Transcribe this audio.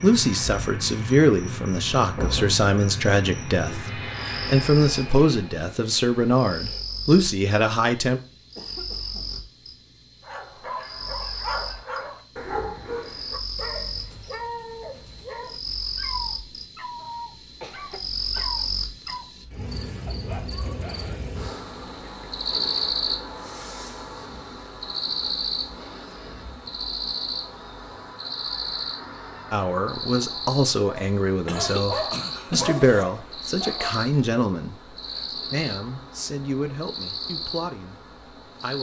Lucy suffered severely from the shock of Sir Simon's tragic death, and from the supposed death of Sir Bernard. Lucy had a high temper. Was also angry with himself. Mr. Barrel, such a kind gentleman. Ma'am said you would help me. You plotting.